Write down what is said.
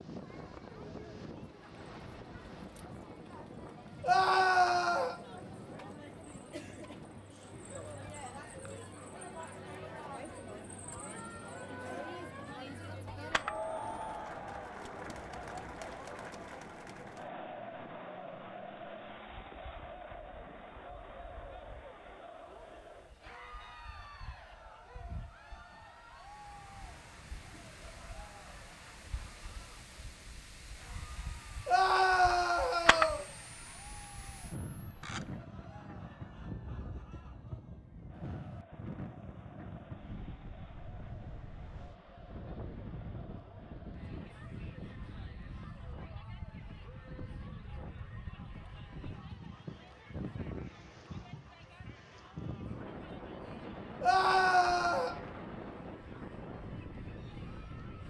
(no speech)